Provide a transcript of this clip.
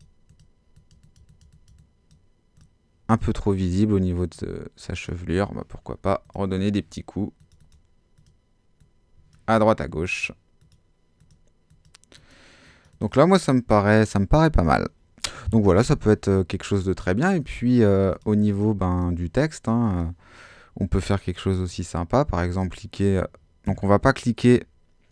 un peu trop visible au niveau de sa chevelure. Bah, pourquoi pas redonner des petits coups à droite à gauche. Donc là, moi, ça me paraît pas mal. Donc voilà, ça peut être quelque chose de très bien. Et puis au niveau du texte, hein, on peut faire quelque chose aussi sympa. Par exemple, cliquer. Donc on va pas cliquer